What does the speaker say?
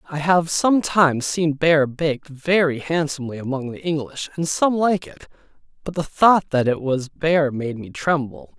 I have sometimes seen bear baked very handsomely among the English, and some like it, but the thought that it was bear made me tremble.